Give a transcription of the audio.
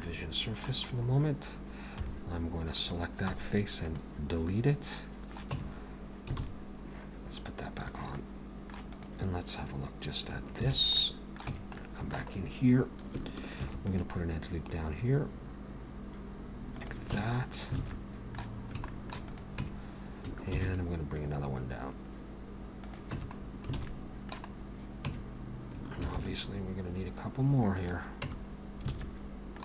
vision surface for the moment. I'm going to select that face and delete it. Let's put that back on. And let's have a look just at this. Come back in here. We're going to put an edge loop down here. Like that. And I'm going to bring another one down. And obviously we're going to need a couple more here.